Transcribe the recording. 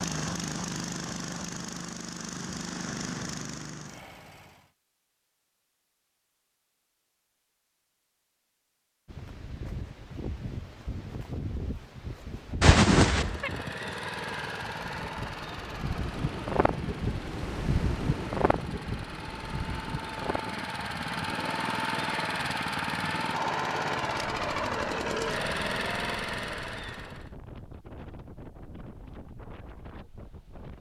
(no speech)